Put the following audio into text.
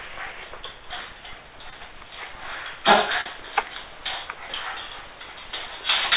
(no speech)